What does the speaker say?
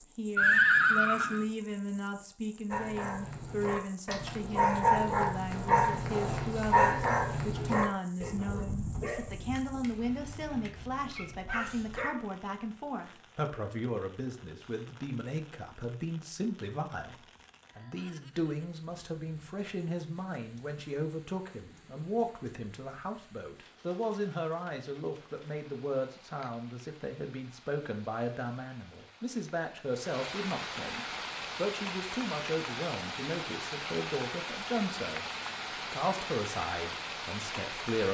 Here let us leave him and not speak in vain, for even such to him is every language of his to others, which to none is known. Set the candle on the window sill and make flashes by passing the cardboard back and forth. Her bravura business with the demon egg cup had been simply vile, and these doings must have been fresh in his mind when she overtook him and walked with him to the houseboat. There was in her eyes a look that made the words sound as if they had been spoken by a dumb animal. Mrs. Batch herself did not faint, but she was too much overwhelmed to notice that her daughter had done so, cast her aside, and stepped clear